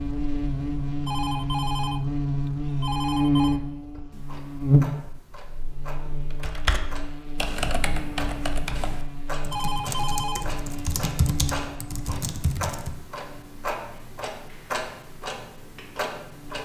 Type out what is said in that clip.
(no speech)